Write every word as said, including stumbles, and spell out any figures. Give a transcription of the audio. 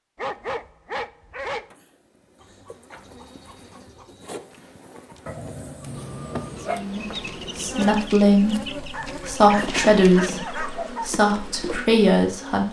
Snuffling, soft shadows, soft prayers hunt.